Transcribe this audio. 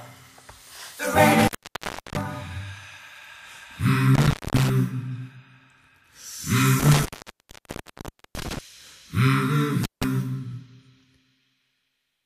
(no speech)